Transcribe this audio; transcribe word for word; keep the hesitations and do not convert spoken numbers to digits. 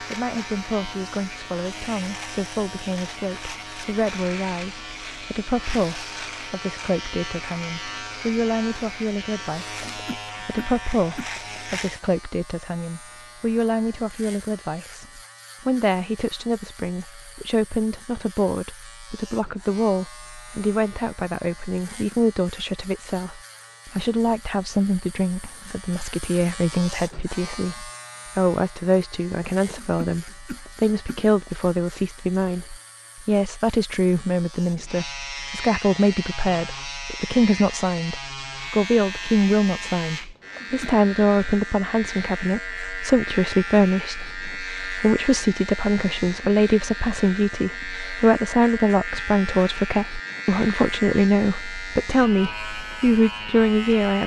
It might have been thought he was going to swallow his tongue, so full became his throat, so red were his eyes. But apropos of this cloak, dear D'Artagnan, will you allow me to offer you a little advice? But apropos of this cloak, dear D'Artagnan, will you allow me to offer you a little advice? When there he touched another spring, which opened not a board, but a block of the wall, and he went out by that opening, leaving the door to shut of itself. I should like to have something to drink, said the musketeer, raising his head piteously. Oh, as to those two, I can answer for them. They must be killed before they will cease to be mine. Yes, that is true, murmured the minister. The scaffold may be prepared, but the king has not signed. Gourville, the king will not sign. This time the door opened upon a handsome cabinet, sumptuously furnished, in which was seated upon cushions a lady of surpassing beauty, who at the sound of the lock sprang towards Fouquet. Oh, unfortunately no. But tell me, you who during a year I have